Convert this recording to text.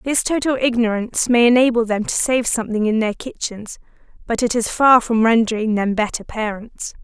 This total ignorance may enable them to save something in their kitchens, but it is far from rendering them better parents.